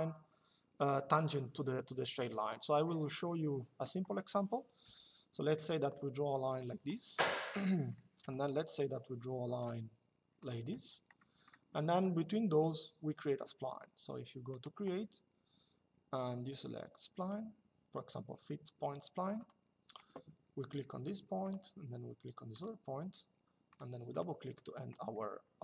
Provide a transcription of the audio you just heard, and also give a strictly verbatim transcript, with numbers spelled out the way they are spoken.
uh, tangent to the to the straight line. So I will show you a simple example. So let's say that we draw a line like this, and then let's say that we draw a line like this, and then between those we create a spline. So if you go to create and you select spline, for example fit point spline, we click on this point, and then we click on this other point, and then we double click to end our